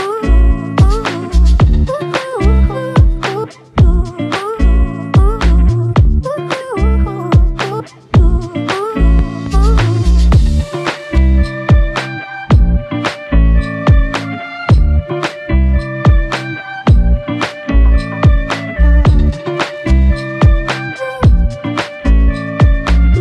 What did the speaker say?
(no speech)